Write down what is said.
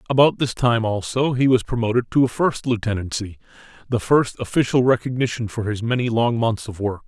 About this time also, he was promoted to a first lieutenancy, the first official recognition for his many long months of work.